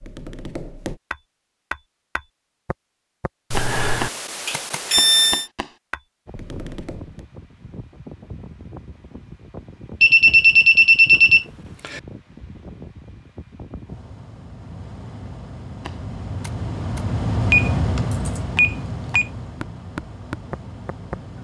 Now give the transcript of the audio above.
(no speech)